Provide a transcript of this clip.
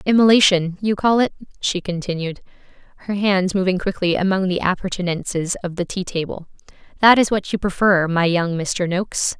"Immolation, you call it?" she continued, her hands moving quickly among the appurtenances of the tea table. "That is what you prefer, my young Mr. Noakes.